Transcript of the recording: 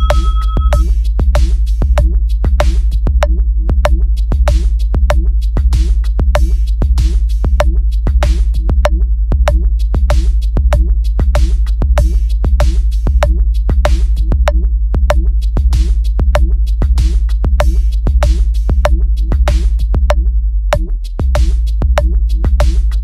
(no speech)